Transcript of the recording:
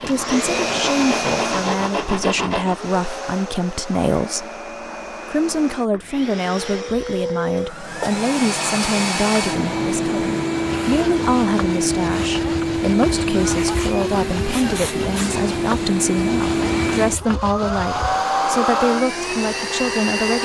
It is considered shameful for a man of position to have rough, unkempt nails. Crimson-colored fingernails were greatly admired, and ladies sometimes dyed them this color. Nearly all had a moustache, in most cases curled up and pointed at the ends, as we often see now. Dressed them all alike, so that they looked like the children of a regular